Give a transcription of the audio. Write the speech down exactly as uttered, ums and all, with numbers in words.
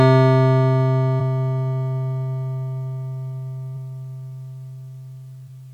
(no speech)